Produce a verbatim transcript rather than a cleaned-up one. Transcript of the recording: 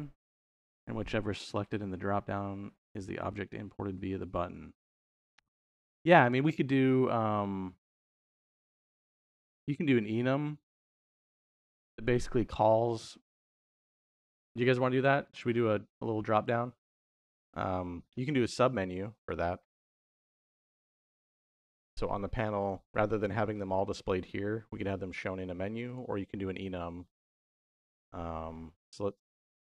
and whichever is selected in the drop-down is the object imported via the button. Yeah, I mean, we could do, um, you can do an enum that basically calls. Do you guys want to do that? Should we do a, a little drop-down? Um, you can do a submenu for that. So on the panel, rather than having them all displayed here, we can have them shown in a menu, or you can do an enum. Um, so let,